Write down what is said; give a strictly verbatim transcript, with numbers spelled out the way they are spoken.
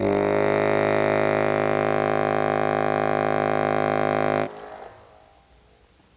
(no speech)